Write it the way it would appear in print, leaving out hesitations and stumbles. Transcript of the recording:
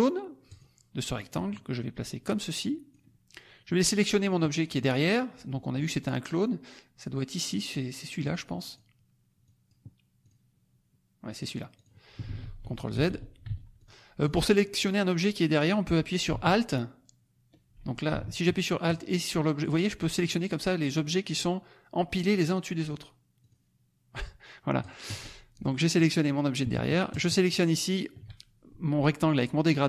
jaune de ce rectangle que je vais placer comme ceci. Je vais sélectionner mon objet qui est derrière. Donc on a vu que c'était un clone. Ça doit être ici, c'est celui-là je pense. Ouais, c'est celui-là. CTRL Z. Pour sélectionner un objet qui est derrière, on peut appuyer sur Alt. Donc là, si j'appuie sur Alt et sur l'objet, vous voyez, je peux sélectionner comme ça les objets qui sont empilés les uns au-dessus des autres. Voilà. Donc j'ai sélectionné mon objet de derrière. Je sélectionne ici mon rectangle avec mon dégradé.